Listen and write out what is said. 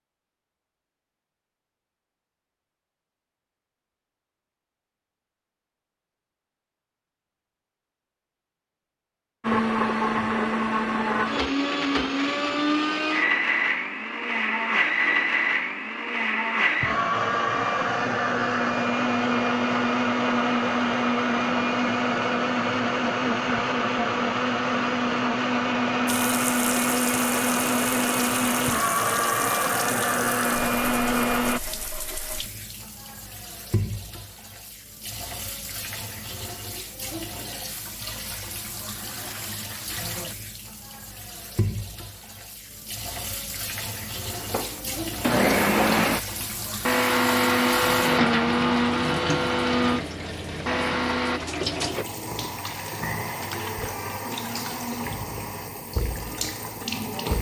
(no speech)